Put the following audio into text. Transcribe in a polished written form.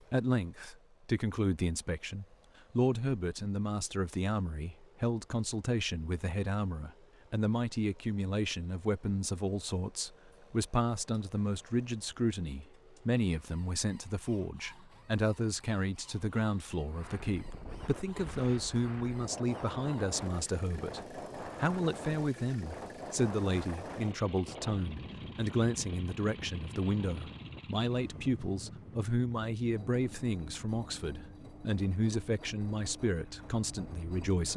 At length, to conclude the inspection, Lord Herbert and the Master of the Armoury held consultation with the head armourer, and the mighty accumulation of weapons of all sorts was passed under the most rigid scrutiny. Many of them were sent to the forge, and others carried to the ground floor of the keep. But think of those whom we must leave behind us, Master Herbert. How will it fare with them? Said the lady in troubled tone, and glancing in the direction of the window. My late pupils, of whom I hear brave things from Oxford, and in whose affection my spirit constantly rejoices.